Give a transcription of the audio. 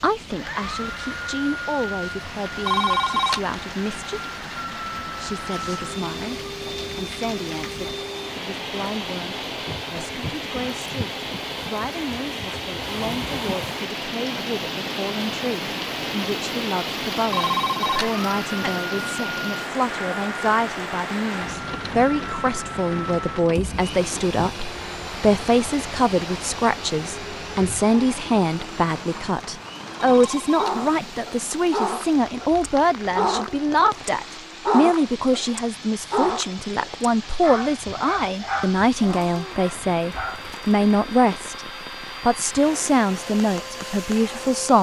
I think I shall keep Jean always if her being here keeps you out of mischief, she said with a smile, and Sandy answered, with blind word, Westcote Grey Street, riding noiselessly along towards the decayed wood of the fallen tree, in which he loved to burrow. The poor nightingale was set in a flutter of anxiety by the news. Very crestfallen were the boys as they stood up, their faces covered with scratches, and Sandy's hand badly cut. Oh, it is not right that the sweetest singer in all Birdland should be laughed at, merely because she has the misfortune to lack one poor little eye. The nightingale, they say, may not rest, but still sounds the notes of her beautiful song